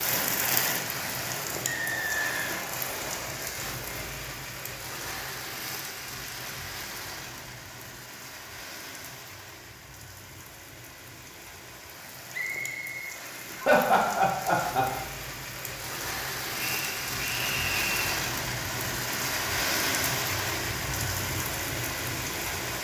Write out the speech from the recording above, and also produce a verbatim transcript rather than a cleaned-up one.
(no speech)